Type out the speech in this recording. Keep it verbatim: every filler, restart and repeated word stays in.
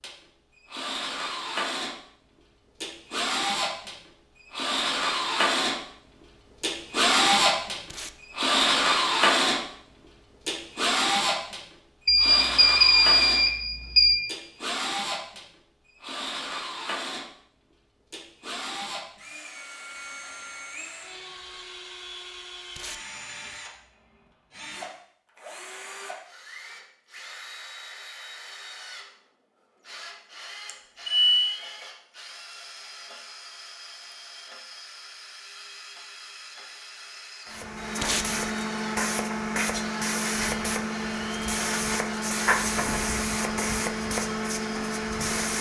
(no speech)